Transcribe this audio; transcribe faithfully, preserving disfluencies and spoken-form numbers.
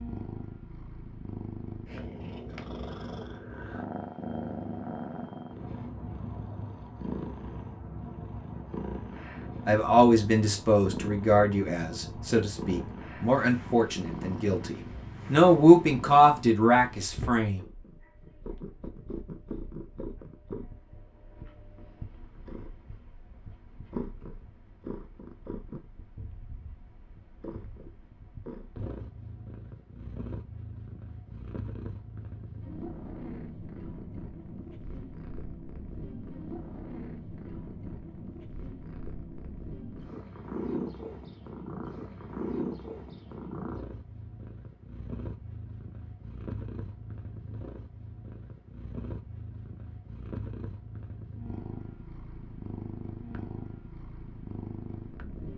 I have always been disposed to regard you as, so to speak, more unfortunate than guilty. No whooping cough did rack his frame.